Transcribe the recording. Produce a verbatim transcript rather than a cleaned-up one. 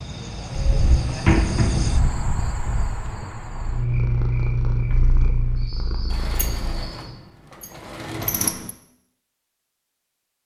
(no speech)